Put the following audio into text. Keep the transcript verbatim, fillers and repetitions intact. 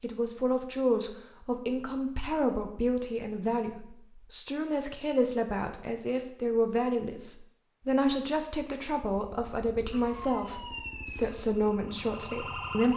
It was full of jewels of incomparable beauty and value, strewn as carelessly about as if they were valueless. "Then I shall just take the trouble of admitting myself," said Sir Norman, shortly.